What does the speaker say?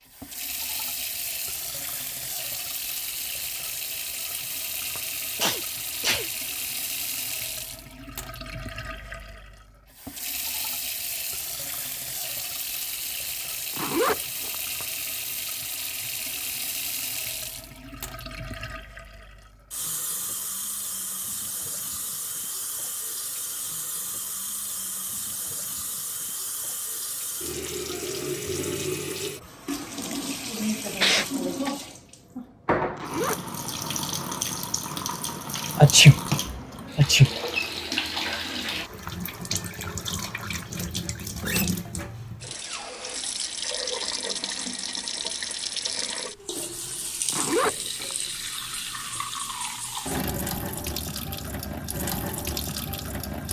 Achoo. Achoo.